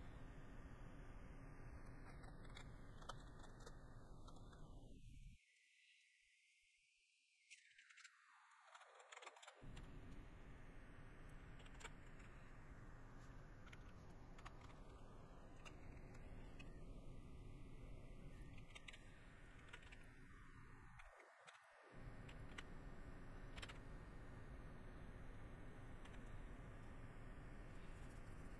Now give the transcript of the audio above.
(no speech)